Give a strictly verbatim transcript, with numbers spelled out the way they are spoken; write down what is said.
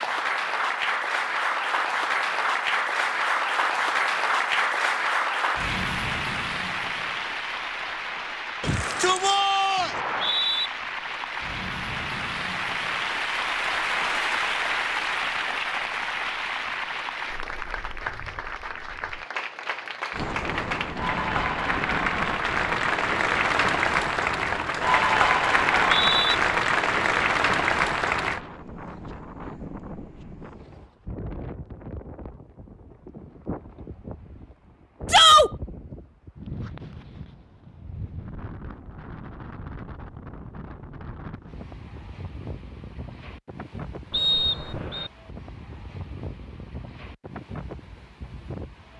Come on!